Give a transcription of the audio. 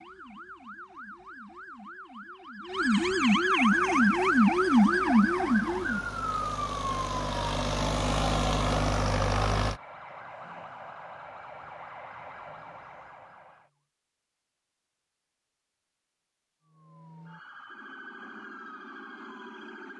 (no speech)